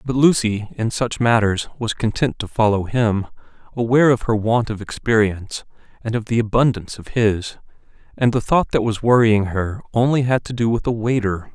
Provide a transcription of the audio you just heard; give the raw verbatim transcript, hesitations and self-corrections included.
But Lucy, in such matters, was content to follow him, aware of her want of experience, and of the abundance of his, and the thought that was worrying her only had to do with a waiter